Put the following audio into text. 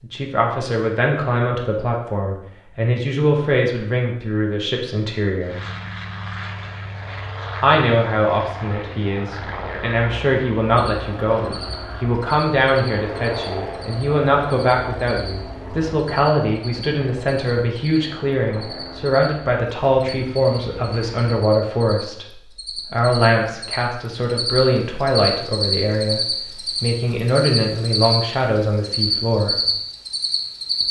The chief officer would then climb onto the platform, and his usual phrase would ring through the ship's interior. I know how obstinate he is, and I'm sure he will not let you go. He will come down here to fetch you, and he will not go back without you. This locality, we stood in the center of a huge clearing, surrounded by the tall tree forms of this underwater forest. Our lamps cast a sort of brilliant twilight over the area, making inordinately long shadows on the sea floor.